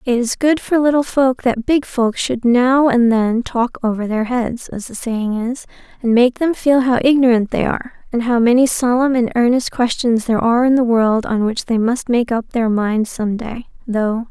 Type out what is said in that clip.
It is good for little folk that big folk should now and then talk over their heads, as the saying is, and make them feel how ignorant they are, and how many solemn and earnest questions there are in the world on which they must make up their minds some day, though